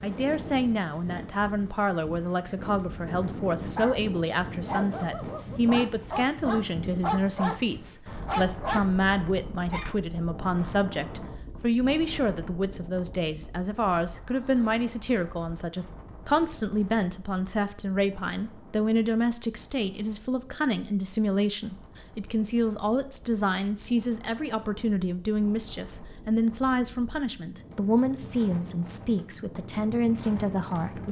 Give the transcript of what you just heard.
I dare say now, in that tavern parlour where the lexicographer held forth so ably after sunset, he made but scant allusion to his nursing feats, lest some mad wit might have twitted him upon the subject, for you may be sure that the wits of those days, as of ours, could have been mighty satirical on such a constantly bent upon theft and rapine, though in a domestic state it is full of cunning and dissimulation. It conceals all its design, seizes every opportunity of doing mischief, and then flies from punishment. The woman feels and speaks with the tender instinct of the heart,